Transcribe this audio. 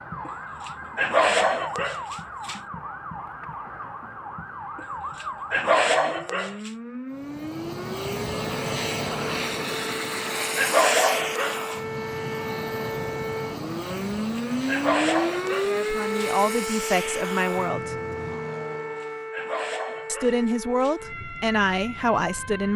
Upon me all the defects of my world. Stood in his world, and I how I stood in